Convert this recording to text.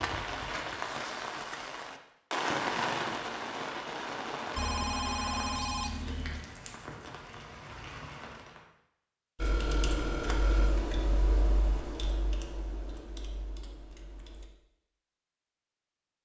(no speech)